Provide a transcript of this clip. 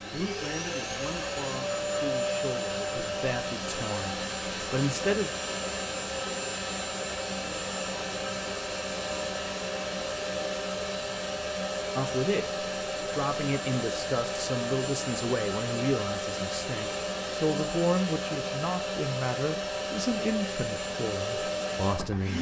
Luke landed with one claw on Crew's shoulder, which was badly torn. But instead of off with it, dropping it in disgust some little distance away when he realized his mistake. So the form which is not in matter is an infinite form, Boston